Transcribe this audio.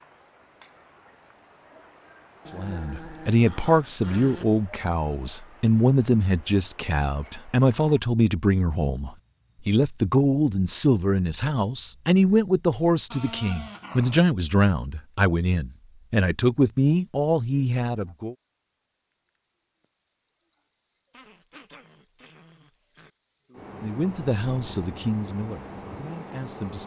And he had parks of year-old cows, and one of them had just calved, and my father told me to bring her home. He left the gold and silver in his house, and he went with the horse to the king. When the giant was drowned, I went in, and I took with me all he had of gold. They went to the house of the king's miller. The man asked them to